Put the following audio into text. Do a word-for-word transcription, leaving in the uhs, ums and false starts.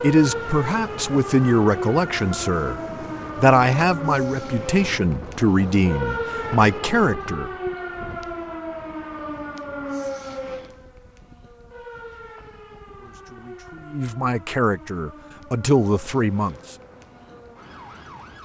It is perhaps within your recollection, sir, that I have my reputation to redeem, my character. To retrieve my character until the three months.